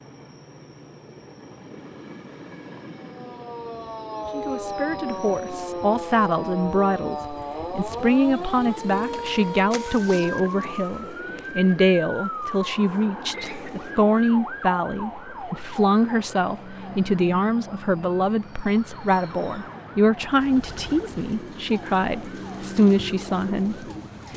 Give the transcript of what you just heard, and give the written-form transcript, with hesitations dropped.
Into a spirited horse, all saddled and bridled, and springing upon its back she galloped away over hill and dale till she reached the thorny valley, and flung herself into the arms of her beloved Prince Ratibor. "You are trying to tease me," she cried, as soon as she saw him.